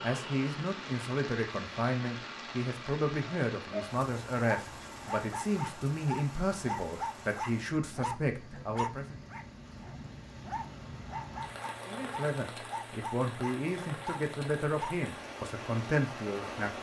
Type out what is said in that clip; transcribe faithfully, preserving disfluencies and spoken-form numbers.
As he is not in solitary confinement, he has probably heard of his mother's arrest, but it seems to me impossible that he should suspect our presence. Very clever. It won't be easy to get the better of him, was a contemptuous snap.